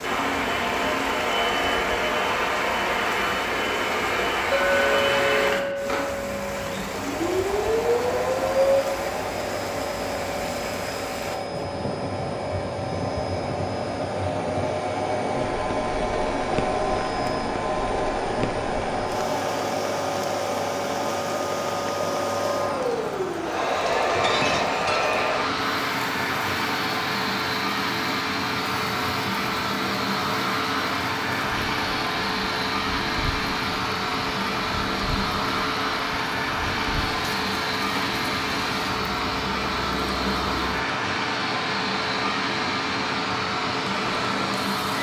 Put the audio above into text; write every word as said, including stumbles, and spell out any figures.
(no speech)